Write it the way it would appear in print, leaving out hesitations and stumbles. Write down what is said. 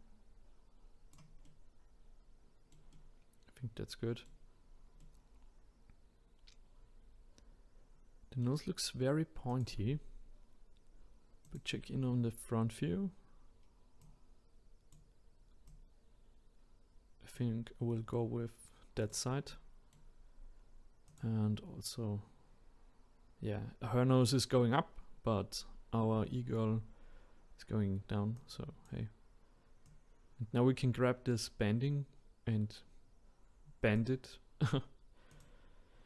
I think that's good. The nose looks very pointy, but check in on the front view. I think I will go with that side. And also, yeah, her nose is going up, but our eagle is going down, so hey. And now we can grab this banding and bend it.